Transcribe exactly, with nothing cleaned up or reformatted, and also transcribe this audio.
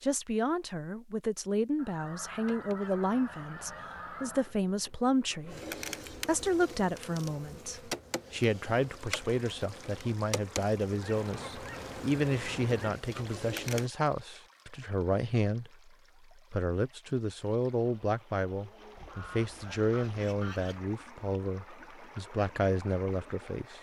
Just beyond her, with its laden boughs hanging over the line fence, was the famous plum tree. Esther looked at it for a moment. She had tried to persuade herself that he might have died of his illness, even if she had not taken possession of his house. She lifted her right hand, put her lips to the soiled old black Bible, and faced the jury in hail and bad roof all over. His black eyes never left her face.